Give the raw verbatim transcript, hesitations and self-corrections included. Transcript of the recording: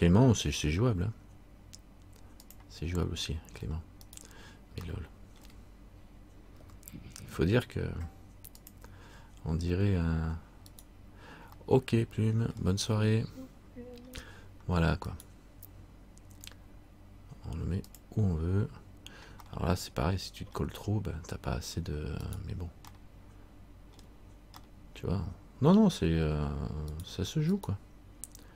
Clément, c'est jouable. Hein. C'est jouable aussi, Clément. Mais lol. Il faut dire que... On dirait un... Ok, Plume, bonne soirée. Voilà, quoi. On le met où on veut. Alors là, c'est pareil, si tu te colles trop, ben, t'as pas assez de... Mais bon. Tu vois. Non, non, c'est... Euh... Ça se joue, quoi.